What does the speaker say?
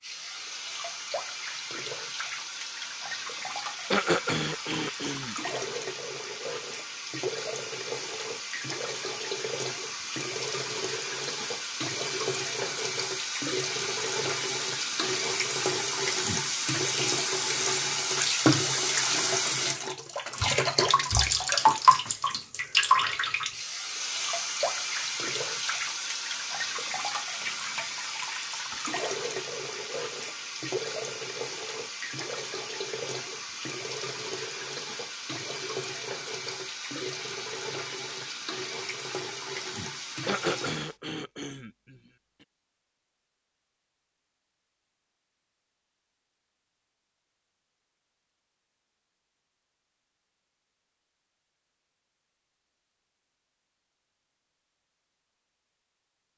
(no speech)